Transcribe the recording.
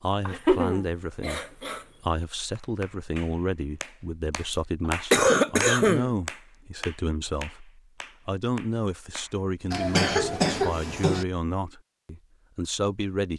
I have planned everything. I have settled everything already with their besotted master. I don't know, he said to himself. I don't know if this story can be made to satisfy a jury or not, and so be ready